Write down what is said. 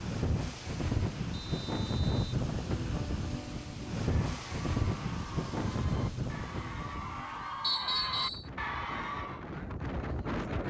(no speech)